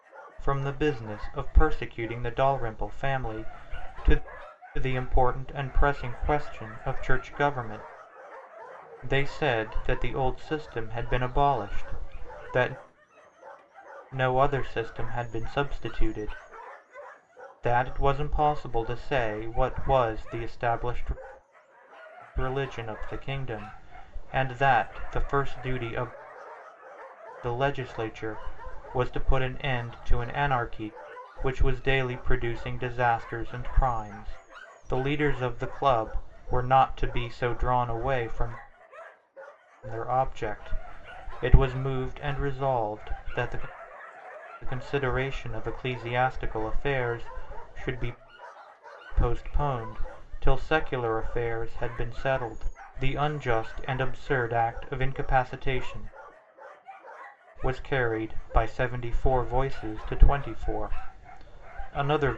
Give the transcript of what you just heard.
from the business of persecuting the Dalrymple family to the important and pressing question of church government. They said that the old system had been abolished, that no other system had been substituted, that it was impossible to say what was the established religion of the kingdom, and that the first duty of the legislature was to put an end to an anarchy which was daily producing disasters and crimes. The leaders of the club were not to be so drawn away from their object. It was moved and resolved that the consideration of ecclesiastical affairs should be postponed till secular affairs had been settled. The unjust and absurd act of incapacitation was carried by 74 voices to 24. Another